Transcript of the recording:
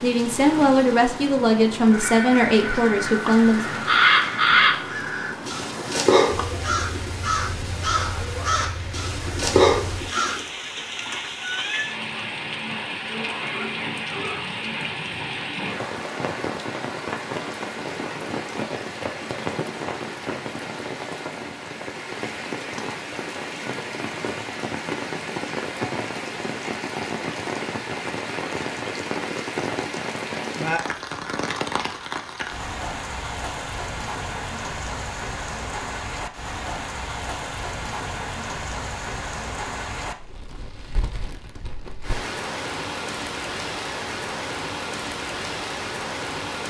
leaving Sam Weller to rescue the luggage from the 7 or 8 porters who flung them.